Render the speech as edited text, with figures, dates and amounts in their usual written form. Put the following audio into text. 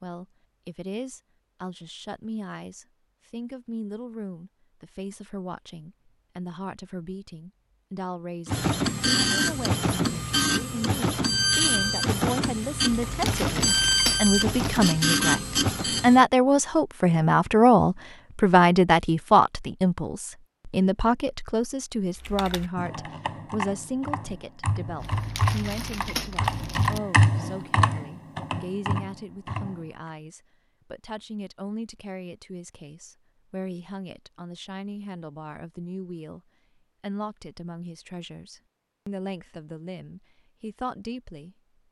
Well, if it is, I'll just shut me eyes, think of me little room, the face of her watching, and the heart of her beating, and I'll raise it. Away, feeling that the boy had listened attentively, and with a becoming regret, and that there was hope for him after all, provided that he fought the impulse. In the pocket closest to his throbbing heart was a single ticket to Belfast. He went and picked it up, oh, so carefully, gazing at it with hungry eyes, but touching it only to carry it to his case, where he hung it on the shining handlebar of the new wheel, and locked it among his treasures. In the length of the limb, he thought deeply,